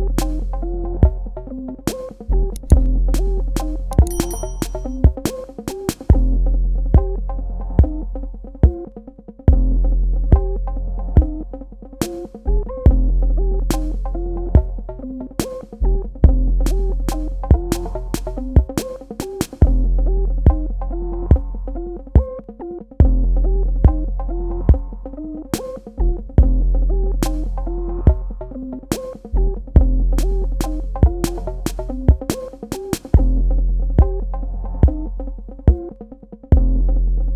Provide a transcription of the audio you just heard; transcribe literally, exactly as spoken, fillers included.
(no speech)